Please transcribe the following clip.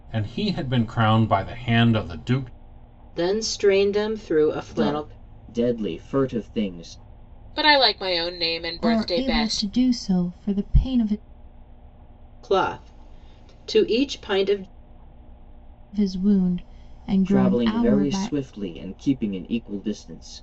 and he had been crowned by the hand of the Duke. Then strained them through a flannel. Deadly, furtive things. But I like my own name and birthday best. To do so for the pain of it. Cloth. To each pint of his wound, and traveling very swiftly and keeping an equal distance.